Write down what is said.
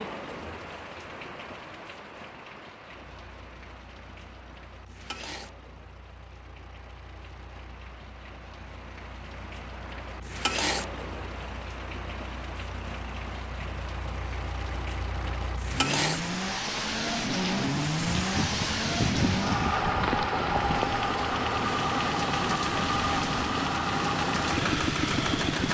(no speech)